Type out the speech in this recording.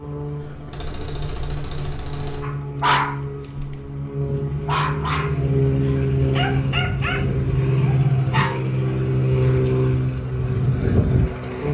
(no speech)